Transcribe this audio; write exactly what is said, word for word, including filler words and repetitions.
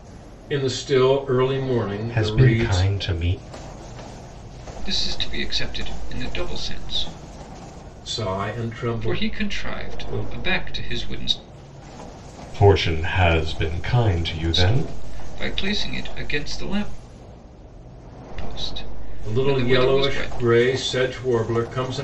In the still early morning, has been reads, kind to me. This is to be accepted in a double sense. Sigh and tremble. For he contrived a back to his wooden... Fortune has been kind to you, then? By placing it against the lamp post. A little yellowish gray sedge warbler comes